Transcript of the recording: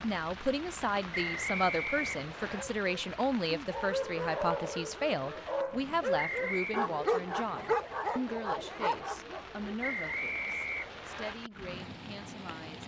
Now, putting aside the some other person for consideration only if the first 3 hypotheses fail, we have left Reuben, Walter, and John. Girlish face, a Minerva face, steady, great, handsome eyes,